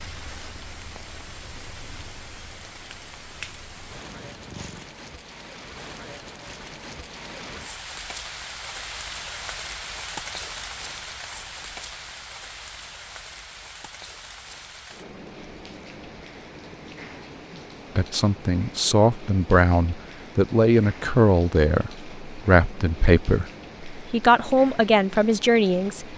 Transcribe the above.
At something soft and brown that lay in a curl there, wrapped in paper. He got home again from his journeyings,